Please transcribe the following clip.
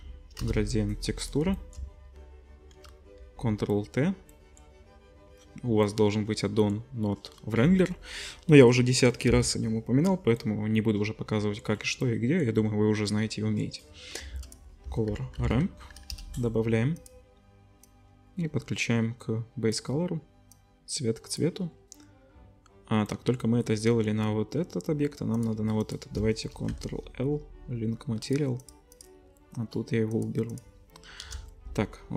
Градиент текстура. Ctrl-T. У вас должен быть аддон Node Wrangler. Но я уже десятки раз о нем упоминал, поэтому не буду уже показывать как и что и где. Я думаю, вы уже знаете и умеете. Color Ramp. Добавляем. И подключаем к Base Color. Цвет к цвету. Так, только мы это сделали на вот этот объект, а нам надо на вот этот. Давайте Ctrl-L, Link Material. А тут я его уберу. Так,